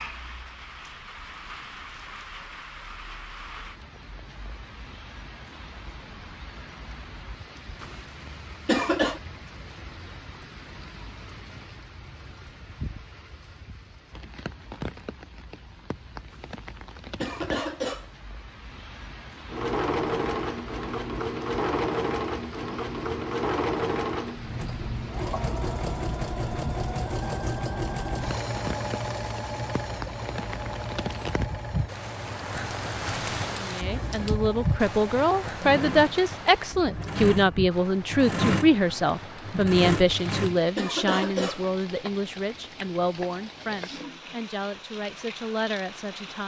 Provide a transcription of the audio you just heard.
And the little cripple girl? Cried the Duchess. Excellent! She would not be able in truth to free herself from the ambition to live and shine in this world of the English rich and well-born. Friend, angelic to write such a letter at such a time.